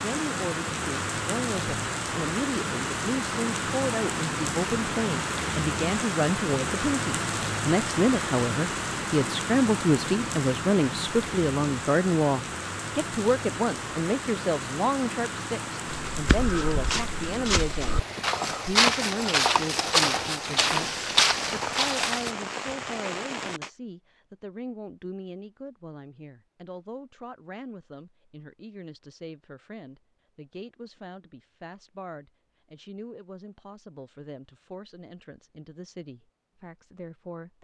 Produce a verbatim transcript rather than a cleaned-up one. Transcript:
Then he ordered the troops to join with him, and immediately the blue slings poured out into the open plain and began to run toward the Pinkie. The next minute, however, he had scrambled to his feet and was running swiftly along the garden wall. "Get to work at once and make yourselves long, sharp sticks, and then we will attack the enemy again." He was a mermaid built in the captured tent. "The Sky Island is so far away from the sea that the ring won't do me any good while I'm here." And although Trot ran with them in her eagerness to save her friend, the gate was found to be fast barred, and she knew it was impossible for them to force an entrance into the city. Fax, therefore,